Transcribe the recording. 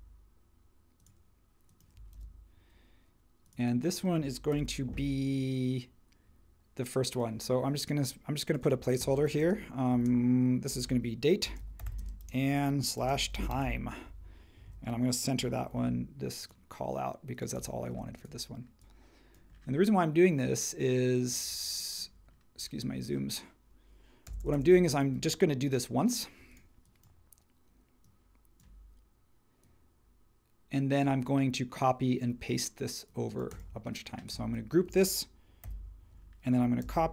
And this one is going to be the first one. So I'm just gonna put a placeholder here. This is gonna be date and /time. And I'm gonna center that one, this call out, because that's all I wanted for this one. And the reason why I'm doing this is, excuse my zooms. What I'm doing is I'm just gonna do this once. And then I'm going to copy and paste this over a bunch of times. So I'm gonna group this, and then I'm gonna copy